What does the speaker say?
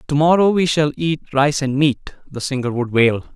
Tomorrow we shall eat rice and meat, the singer would wail.